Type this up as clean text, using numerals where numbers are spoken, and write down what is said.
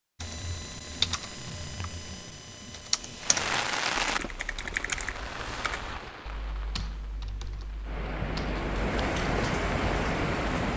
(no speech)